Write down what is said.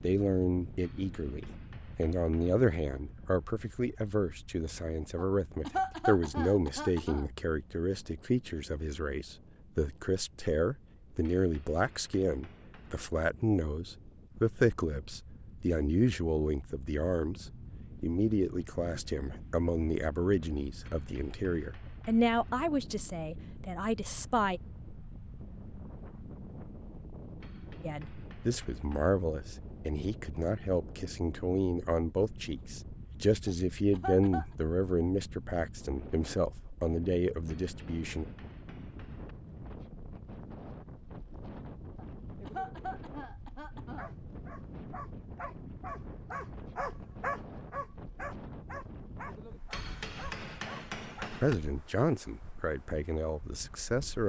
They learn it eagerly, and on the other hand, are perfectly averse to the science of arithmetic. There was no mistaking the characteristic features of his race: the crisped hair, the nearly black skin, the flattened nose, the thick lips, the unusual length of the arms, immediately classed him among the aborigines of the interior. And now I wish to say that I despise... This was marvelous, and he could not help kissing Toline on both cheeks, just as if he had been the Reverend Mr. Paxton himself on the day of the distribution. President Johnson, cried Paganel, the successor